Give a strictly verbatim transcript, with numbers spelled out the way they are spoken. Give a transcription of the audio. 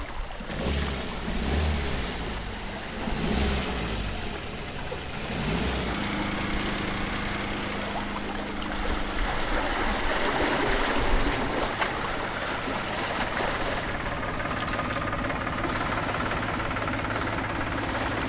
(no speech)